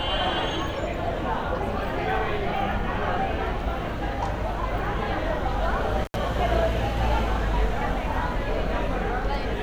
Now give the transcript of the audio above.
(no speech)